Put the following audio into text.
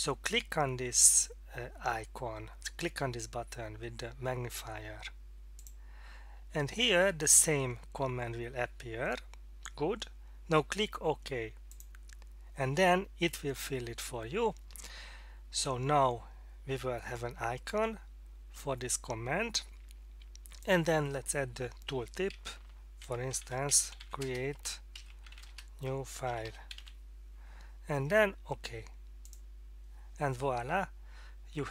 So click on this icon, click on this button with the magnifier, and here the same command will appear. Good. Now click OK, and then it will fill it for you. So now we will have an icon for this command, and then let's add the tooltip. For instance, create new file, and then OK, and voila,